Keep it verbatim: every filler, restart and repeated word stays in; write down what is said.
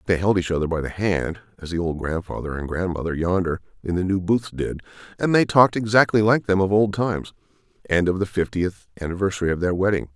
They held each other by the hand, as the old grandfather and grandmother yonder in the new booths did, and they talked exactly like them of old times, and of the fiftieth anniversary of their wedding.